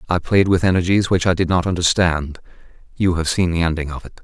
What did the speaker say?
I played with energies which I did not understand. You have seen the ending of it.